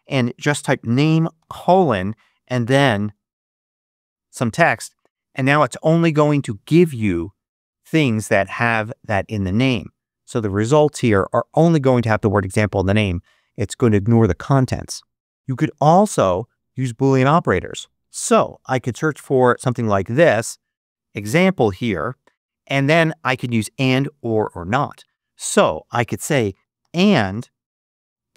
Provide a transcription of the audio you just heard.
and just type name : and then some text. And now it's only going to give you things that have that in the name. So the results here are only going to have the word example in the name. It's going to ignore the contents. You could also use Boolean operators. So I could search for something like this example here, and then I could use and, or not. So I could say, and